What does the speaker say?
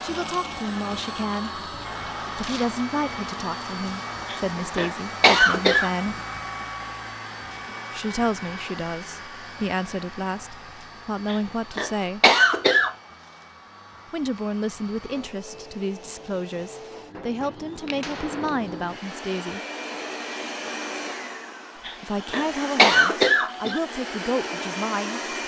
She will talk to him while she can. But he doesn't like her to talk to him, said Miss Daisy, opening her fan. She tells me she does, he answered at last, not knowing what to say. Winterbourne listened with interest to these disclosures. They helped him to make up his mind about Miss Daisy. If I can't have a horse, I will take the goat which is mine,